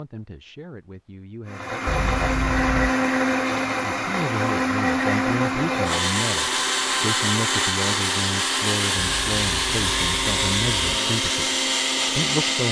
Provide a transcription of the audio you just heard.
want them to share it with you, you have Jason looked at the elder man, florid and slow in the face, and felt a measure of sympathy. Don't look so